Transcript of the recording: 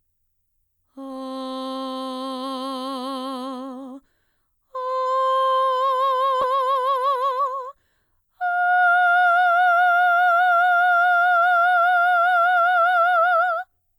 (no speech)